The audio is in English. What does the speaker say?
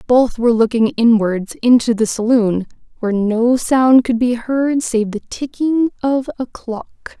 Both were looking inwards into the saloon, where no sound could be heard save the ticking of a clock.